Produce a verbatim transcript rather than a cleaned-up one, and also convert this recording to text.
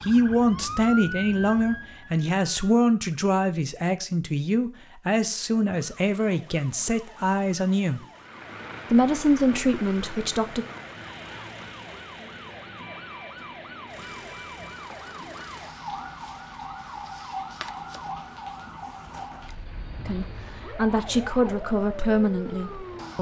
He won't stand it any longer and he has sworn to drive his axe into you as soon as ever he can set eyes on you. The medicines and treatment which Doctor and that she could recover permanently.